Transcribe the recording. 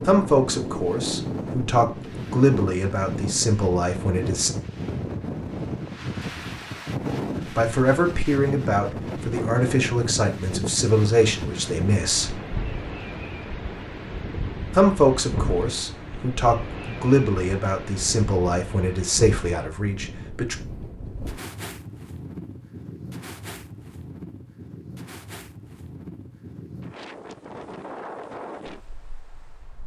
Some folks, of course, who talk glibly about the simple life when it is by forever peering about for the artificial excitements of civilization which they miss. Some folks, of course, who talk glibly about the simple life when it is safely out of reach,